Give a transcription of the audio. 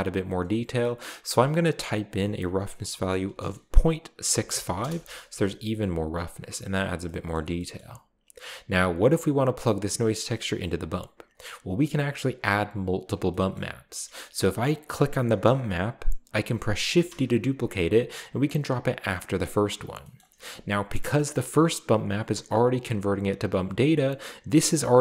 add a bit more detail. So I'm going to type in a roughness value of 0.65. So there's even more roughness, and that adds a bit more detail. Now, what if we want to plug this noise texture into the bump? Well, we can actually add multiple bump maps. So if I click on the bump map, I can press Shift-D to duplicate it, and we can drop it after the first one. Now, because the first bump map is already converting it to bump data, this is already